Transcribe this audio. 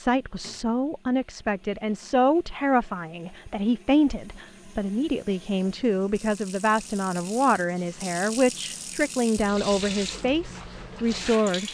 sight was so unexpected and so terrifying that he fainted, but immediately came to because of the vast amount of water in his hair, which, trickling down over his face, restored